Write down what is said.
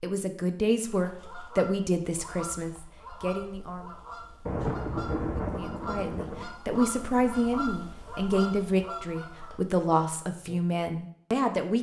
It was a good day's work that we did this Christmas, getting the army quickly and quietly, that we surprised the enemy and gained a victory with the loss of few men. Bad that we